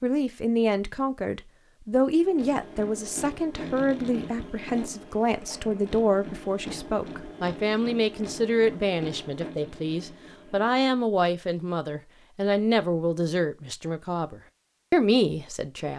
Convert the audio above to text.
Relief in the end conquered, though even yet there was a second hurriedly apprehensive glance toward the door before she spoke. My family may consider it banishment if they please, but I am a wife and mother, and I never will desert Mr. Micawber. "Dear me," said Trap.